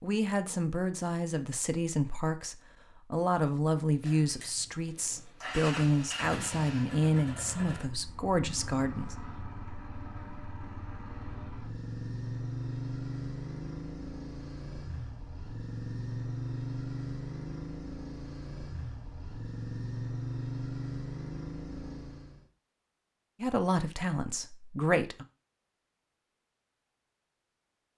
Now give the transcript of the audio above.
We had some bird's eyes of the cities and parks, a lot of lovely views of streets, buildings, outside and in, and some of those gorgeous gardens. We had a lot of talents. Great.